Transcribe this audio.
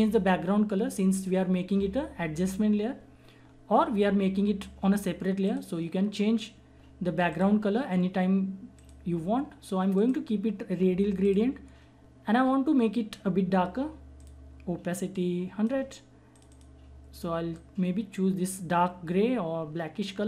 change the background color since we are making it a adjustment layer or we are making it on a separate layer. So you can change the background color anytime you want. So I'm going to keep it a radial gradient and I want to make it a bit darker. Opacity 100. So I'll maybe choose this dark gray or blackish color.